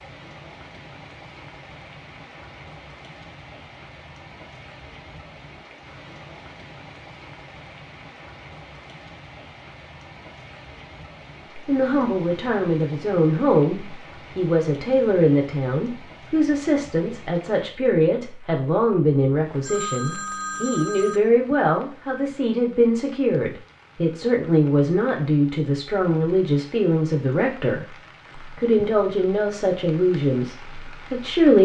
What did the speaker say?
In the humble retirement of his own home, he was a tailor in the town, whose assistance at such periods had long been in requisition. He knew very well how the seat had been secured. It certainly was not due to the strong religious feelings of the rector. Could indulge in no such illusions, but surely